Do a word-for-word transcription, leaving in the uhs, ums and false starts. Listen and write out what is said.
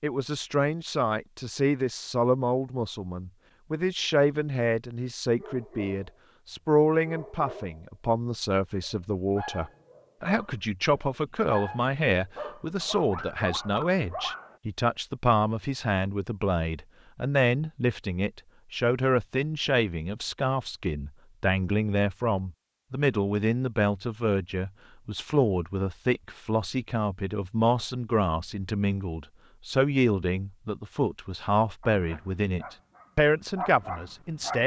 It was a strange sight to see this solemn old Mussulman, with his shaven head and his sacred beard, sprawling and puffing upon the surface of the water. "How could you chop off a curl of my hair with a sword that has no edge?" He touched the palm of his hand with the blade, and then, lifting it, showed her a thin shaving of scarf-skin dangling therefrom. The middle, within the belt of verdure, was floored with a thick, flossy carpet of moss and grass intermingled, so yielding that the foot was half buried within it. Parents and governors, instead